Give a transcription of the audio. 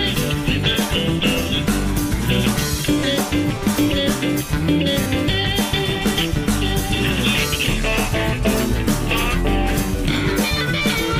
(no speech)